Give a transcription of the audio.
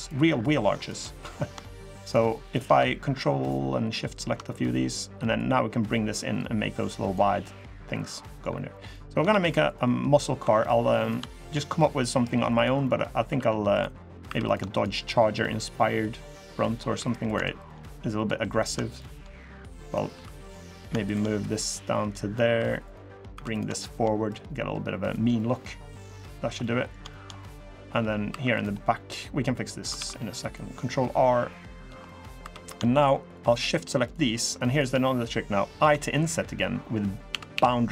real wheel arches. So if I control and shift select a few of these, and then now we can bring this in and make those little wide things go in there. So I'm gonna make a muscle car. I'll just come up with something on my own, but I think I'll maybe like a Dodge Charger inspired front or something where it is a little bit aggressive. Well, maybe move this down to there, bring this forward, get a little bit of a mean look. That should do it. And then here in the back, we can fix this in a second. Control R. And now I'll shift select these, and here's another trick now. I to inset again with boundary.